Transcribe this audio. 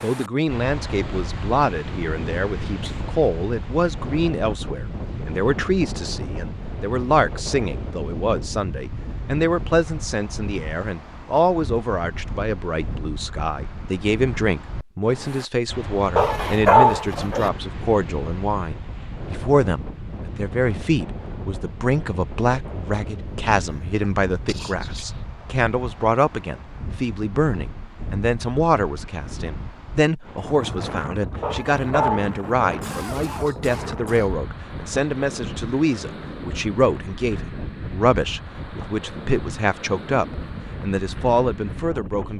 Though the green landscape was blotted here and there with heaps of coal, it was green elsewhere, and there were trees to see, and there were larks singing, though it was Sunday, and there were pleasant scents in the air, and all was overarched by a bright blue sky. They gave him drink, moistened his face with water, and administered some drops of cordial and wine. Before them, at their very feet, was the brink of a black, ragged chasm hidden by the thick grass. A candle was brought up again, feebly burning, and then some water was cast in. Then a horse was found, and she got another man to ride for life or death to the railroad and send a message to Louisa, which she wrote and gave him. Rubbish, with which the pit was half choked up, and that his fall had been further broken